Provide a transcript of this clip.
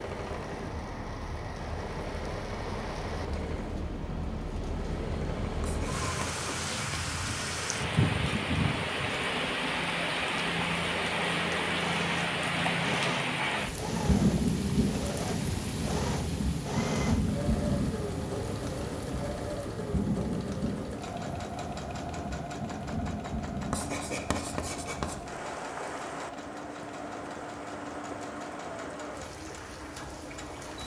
(no speech)